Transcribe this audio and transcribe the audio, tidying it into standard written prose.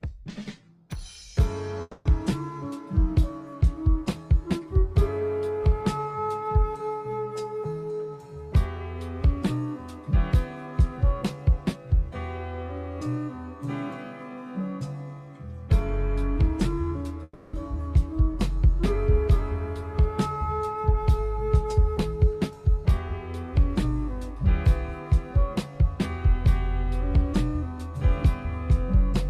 (no speech)